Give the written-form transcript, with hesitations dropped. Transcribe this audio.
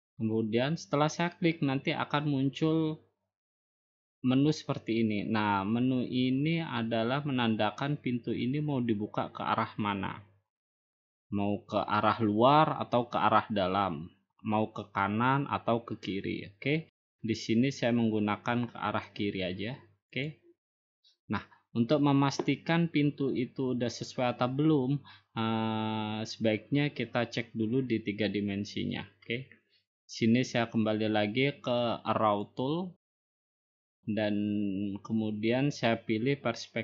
Kemudian setelah saya klik nanti akan muncul menu seperti ini. Nah, menu ini adalah menandakan pintu ini mau dibuka ke arah mana. Mau ke arah luar atau ke arah dalam, mau ke kanan atau ke kiri. Oke. Di sini saya menggunakan ke arah kiri aja. Oke. Nah, untuk memastikan pintu itu udah sesuai atau belum, sebaiknya kita cek dulu di 3 dimensinya. Oke. Sini saya kembali lagi ke Raw Tool dan kemudian saya pilih perspektif